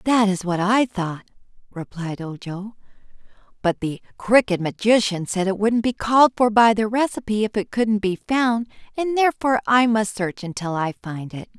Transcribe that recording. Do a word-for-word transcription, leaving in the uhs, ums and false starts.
"That is what I thought," replied Ojo. "But the Crooked Magician said it wouldn't be called for by the recipe if it couldn't be found, and therefore I must search until I find it."